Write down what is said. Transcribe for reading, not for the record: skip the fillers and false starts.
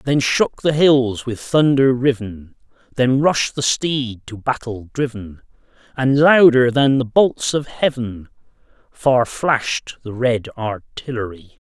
Then shook the hills with thunder riven, then rushed the steed to battle driven, and louder than the bolts of heaven, far flashed the red artillery.